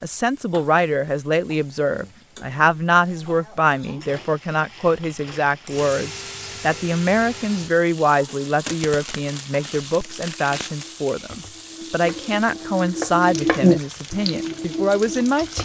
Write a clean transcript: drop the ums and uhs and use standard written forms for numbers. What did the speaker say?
A sensible writer has lately observed, I have not his work by me, therefore cannot quote his exact words, that the Americans very wisely let the Europeans make their books and fashions for them. But I cannot coincide with him in this opinion. Before I was in my